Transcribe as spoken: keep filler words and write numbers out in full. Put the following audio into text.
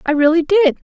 I really did.